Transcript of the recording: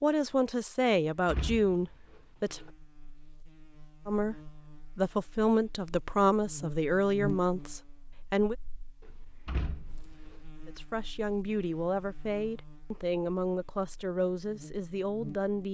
What is one to say about June, the summer, the fulfillment of the promise of the earlier months, and with its fresh young beauty will ever fade? One thing among the cluster roses is the old Dundee